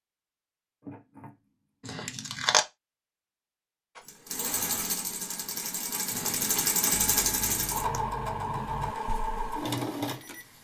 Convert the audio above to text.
(no speech)